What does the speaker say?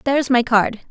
There's my card.